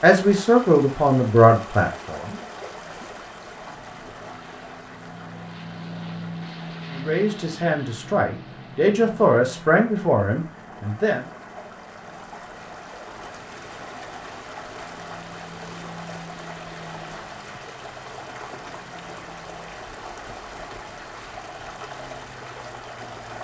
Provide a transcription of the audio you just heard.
As we circled upon the broad platform, he raised his hand to strike. Dejah Thoris sprang before him, and then